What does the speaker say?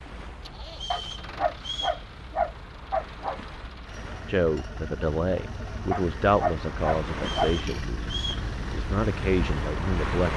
Joe, for the delay, which was doubtless a cause of vexation, was not occasioned by her neglect